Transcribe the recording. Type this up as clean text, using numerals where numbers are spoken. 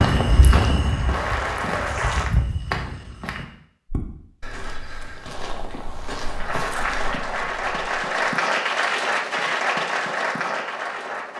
(no speech)